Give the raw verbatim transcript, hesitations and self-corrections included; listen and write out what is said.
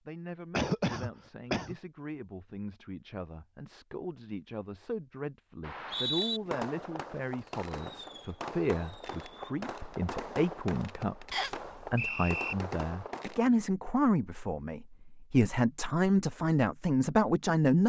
They never met without saying disagreeable things to each other, and scolded each other so dreadfully that all their little fairy followers, for fear, would creep into acorn cups and hide them there. Began his inquiry before me. He has had time to find out things about which I know